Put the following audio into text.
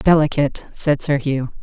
"Delicate," said Sir Hugh.